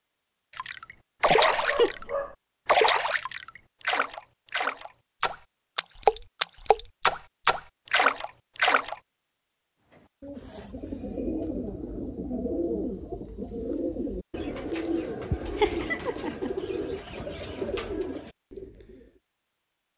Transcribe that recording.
(no speech)